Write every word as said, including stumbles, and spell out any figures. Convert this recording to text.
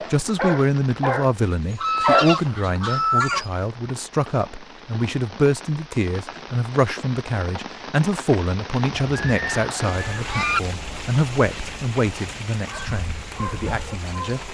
Just as we were in the middle of our villainy, the organ grinder or the child would have struck up, and we should have burst into tears and have rushed from the carriage, and have fallen upon each other's necks outside on the platform, and have wept and waited for the next train. Neither the acting manager